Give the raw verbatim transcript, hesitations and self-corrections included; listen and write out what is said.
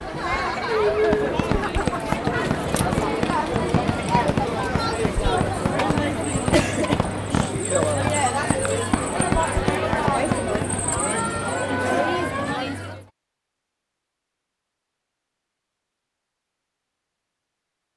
(no speech)